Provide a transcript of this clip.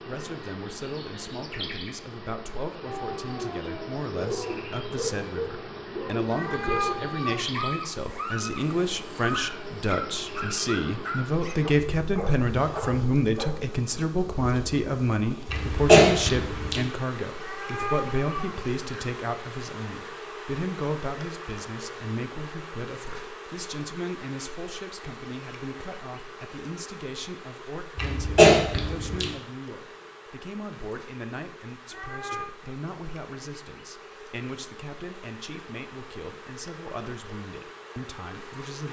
the rest of them were settled in small companies of about 12 or 14 together more or less up the said river and along the coast every nation by itself as the English, French, Dutch, &c. Note, they gave Captain Penruddock from whom they took a considerable quantity of money proportioned to ship and cargo, with what bale he pleased to take out of his own, bid him go about his business and make what he could of her. This gentleman and his whole ship's company had been cut off at the instigation of Ort Benton, a Dutchman of New York. They came on board in the night and surprised her, though not without resistance, in which the captain and chief mate were killed and several others wounded. In time, which is